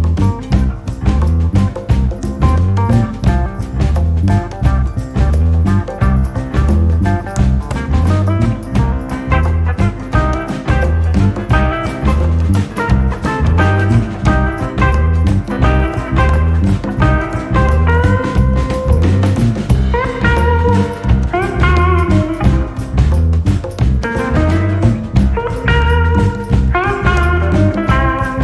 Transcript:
(no speech)